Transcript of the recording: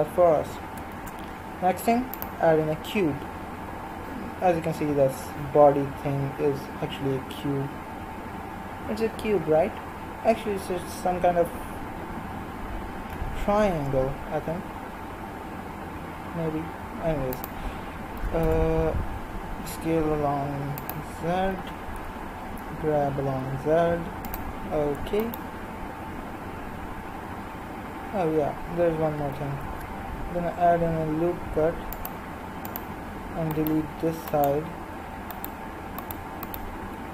for us. Next thing, adding a cube. As you can see, this body thing is actually a cube. It's a cube, right? Actually, it's just some kind of triangle, I think. Maybe. Anyways, scale along Z, grab along Z. Okay. Oh yeah, there's one more thing. I'm gonna add in a loop cut and delete this side.